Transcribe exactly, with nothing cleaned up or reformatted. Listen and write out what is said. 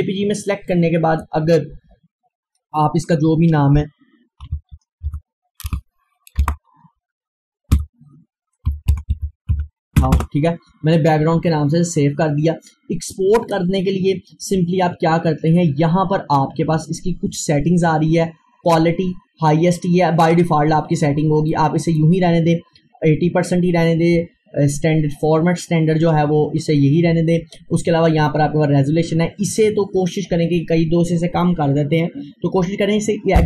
JPG में select करने के बाद अगर आप इसका जो भी नाम है हाँ ठीक है, मैंने बैकग्राउंड के नाम से सेव कर दिया। एक्सपोर्ट करने के लिए सिंपली आप क्या करते हैं, यहाँ पर आपके पास इसकी कुछ सेटिंग्स आ रही है, क्वालिटी हाईएस्ट ही है, बाय डिफॉल्ट आपकी सेटिंग होगी, आप इसे यूं ही रहने दें, अस्सी परसेंट ही रहने दें, स्टैंडर्ड फॉर्मेट स्टैंडर्ड जो है वो इसे यही रहने दें। उसके अलावा यहाँ पर आपके पास रेजोल्यूशन है, इसे तो कोशिश करें कि कई दो से कम कर देते हैं, तो कोशिश करें इसे